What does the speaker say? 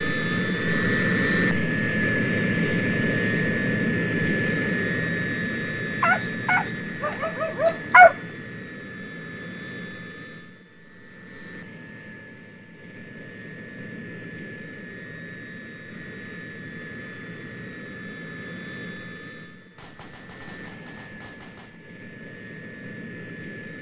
(no speech)